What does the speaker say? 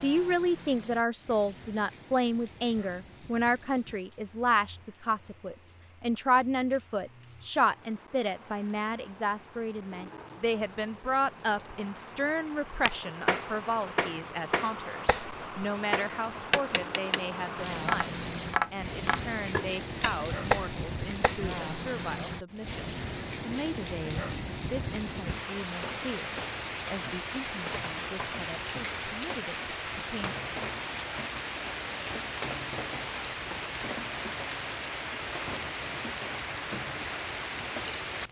Do you really think that our souls do not flame with anger when our country is lashed with Cossack whips, and trodden under foot, shot and spit at by mad, exasperated men? They had been brought up in stern repression of frivolities as haunters, no matter how sportive they may have been at times, and in turn they cowed mortals into a servile submission. In later days, this insight grew more clear, as the intimacy which had at first permitted it became